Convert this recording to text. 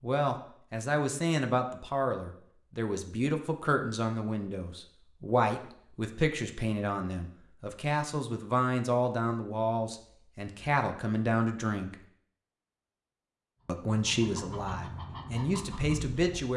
Well, as I was saying about the parlor, there was beautiful curtains on the windows, white, with pictures painted on them, of castles with vines all down the walls, and cattle coming down to drink. But when she was alive, and used to paste obituaries